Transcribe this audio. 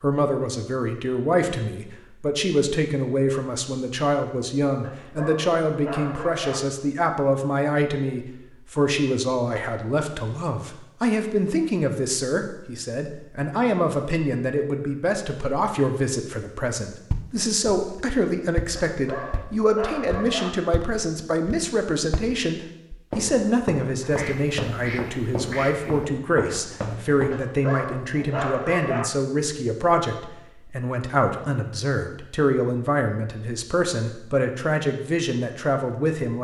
Her mother was a very dear wife to me, but she was taken away from us when the child was young, and the child became precious as the apple of my eye to me, for she was all I had left to love." "I have been thinking of this, sir," he said, "and I am of opinion that it would be best to put off your visit for the present. This is so utterly unexpected. You obtain admission to my presence by misrepresentation." He said nothing of his destination either to his wife or to Grace, fearing that they might entreat him to abandon so risky a project, and went out unobserved. Material environment of his person, but a tragic vision that traveled with him